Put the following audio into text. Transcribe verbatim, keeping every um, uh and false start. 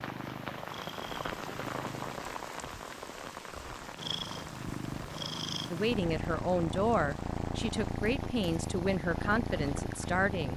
Waiting at her own door, she took great pains to win her confidence at starting.